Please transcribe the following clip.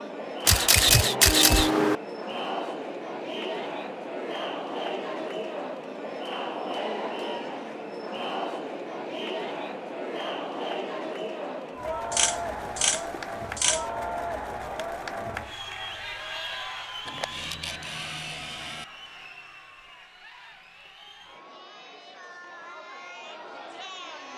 (no speech)